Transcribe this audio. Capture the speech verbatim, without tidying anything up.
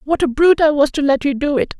What a brute I was to let you do it.